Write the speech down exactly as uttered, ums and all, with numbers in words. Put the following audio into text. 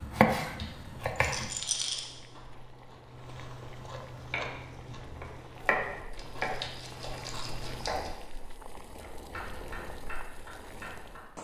(no speech)